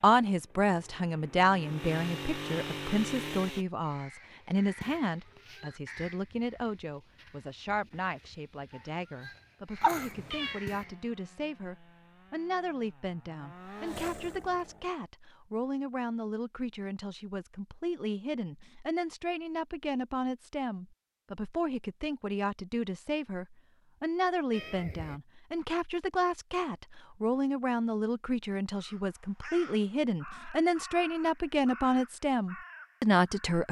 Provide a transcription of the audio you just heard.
On his breast hung a medallion bearing a picture of Princess Dorothy of Oz, and in his hand, as he stood looking at Ojo, was a sharp knife shaped like a dagger. But before he could think what he ought to do to save her, another leaf bent down and captured the glass cat, rolling around the little creature until she was completely hidden, and then straightening up again upon its stem. But before he could think what he ought to do to save her, another leaf bent down and captured the glass cat, rolling around the little creature until she was completely hidden, and then straightening up again upon its stem. Did not deter